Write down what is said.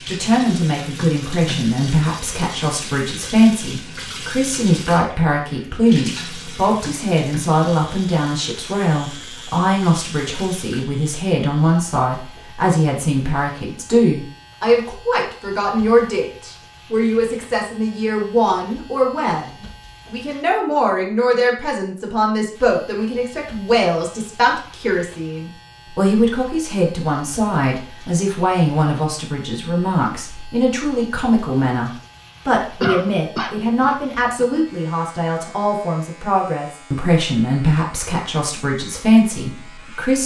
Determined to make a good impression and perhaps catch Osterbridge's fancy, Chris, in his bright parakeet plumage, bobbed his head and sidled up and down the ship's rail, eyeing Osterbridge Horsey with his head on one side, as he had seen parakeets do. I have quite forgotten your date. Were you a success in the year 1 or when? We can no more ignore their presence upon this boat than we can expect whales to spout kerosene. Or he would cock his head to one side, as if weighing one of Osterbridge's remarks, in a truly comical manner. But, we admit, it had not been absolutely hostile to all forms of progress. Impression and perhaps catch Osterbridge's fancy, Chris